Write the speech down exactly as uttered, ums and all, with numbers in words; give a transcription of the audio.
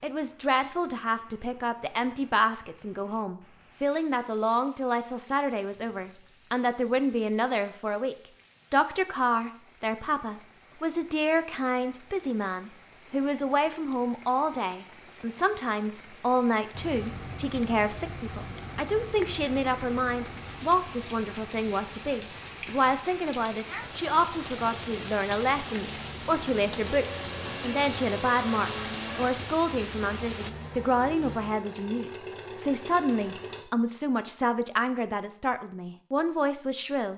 It was dreadful to have to pick up the empty baskets and go home, feeling that the long, delightful Saturday was over, and that there wouldn't be another for a week. Doctor Carr, their papa, was a dear, kind, busy man, who was away from home all day, and sometimes all night too, taking care of sick people. I don't think she had made up her mind what this wonderful thing was to be. While thinking about it, she often forgot to learn a lesson or to lace her boots, and then she had a bad mark or a scolding from Aunt Izzy. The growling overhead was renewed, so suddenly and with so much savage anger that it startled me. One voice was shrill,